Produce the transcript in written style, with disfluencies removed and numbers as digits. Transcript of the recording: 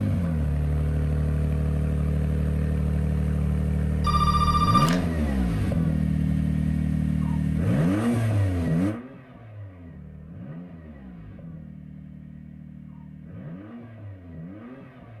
(no speech)